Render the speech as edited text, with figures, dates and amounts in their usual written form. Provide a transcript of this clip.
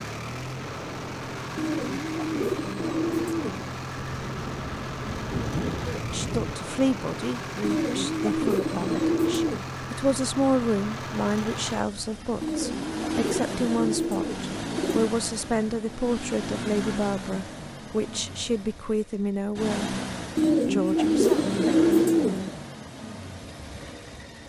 Dr. Fleabody reached the full package. It was a small room lined with shelves of books, except in one spot, where was suspended the portrait of Lady Barbara, which she had bequeathed him in her will. George himself.